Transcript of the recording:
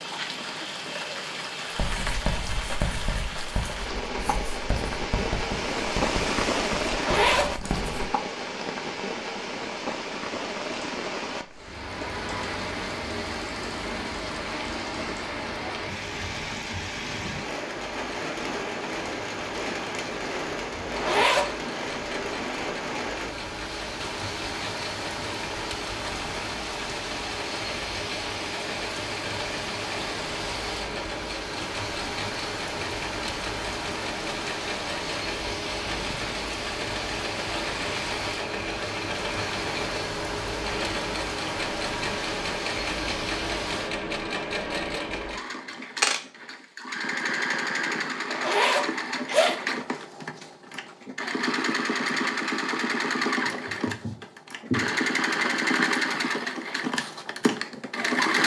(no speech)